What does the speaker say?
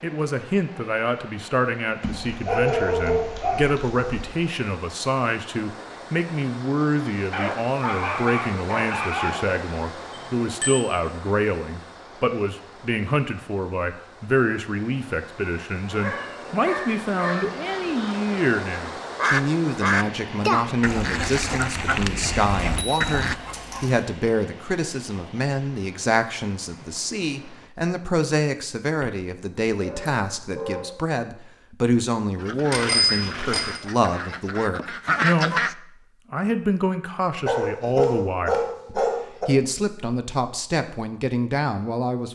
It was a hint that I ought to be starting out to seek adventures and get up a reputation of a size to make me worthy of the honor of breaking the lance with Sir Sagamore, who was still out grailing, but was being hunted for by various relief expeditions and might be found any year now. He knew the magic monotony of existence between sky and water. He had to bear the criticism of men, the exactions of the sea, and the prosaic severity of the daily task that gives bread, but whose only reward is in the perfect love of the work. No, I had been going cautiously all the while. He had slipped on the top step when getting down while I was